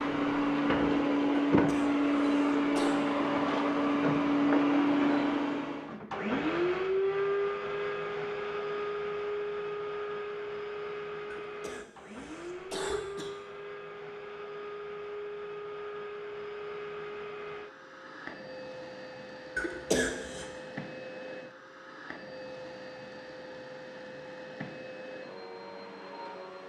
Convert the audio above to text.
(no speech)